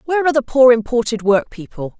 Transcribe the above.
Where are the poor imported work people?